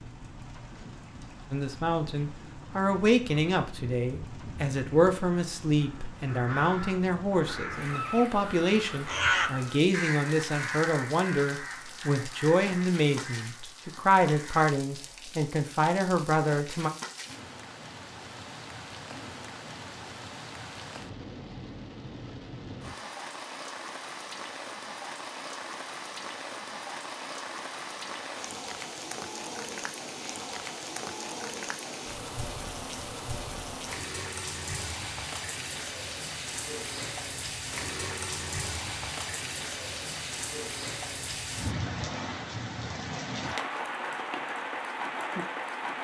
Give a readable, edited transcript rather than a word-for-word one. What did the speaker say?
in this mountain are awakening up today, as it were from a sleep, and are mounting their horses, and the whole population are gazing on this unheard of wonder with joy and amazement. She cried at parting, and confided her brother to my...